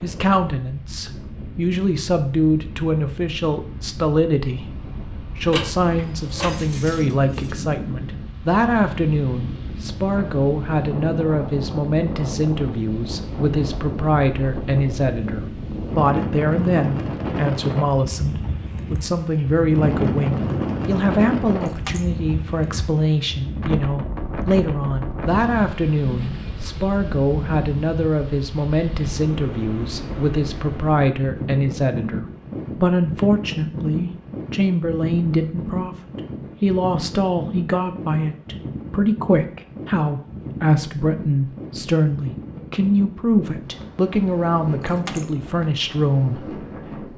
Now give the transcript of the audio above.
his countenance, usually subdued to an official stolidity, showed signs of something very like excitement. That afternoon, Spargo had another of his momentous interviews with his proprietor and his editor. "Bought it there and then," answered Mollison, with something very like a wink. "You'll have ample opportunity for explanation, later on." That afternoon, Spargo had another of his momentous interviews with his proprietor and his editor. But unfortunately, Chamberlain didn't profit. He lost all he got by it, pretty quick. "How?" asked Breton sternly. "Can you prove it?" Looking around the comfortably furnished room,